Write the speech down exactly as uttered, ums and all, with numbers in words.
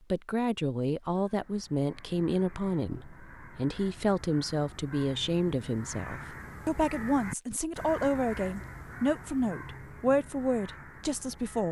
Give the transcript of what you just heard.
But gradually all that was meant came in upon him, and he felt himself to be ashamed of himself. Go back at once and sing it all over again, note for note, word for word, just as before.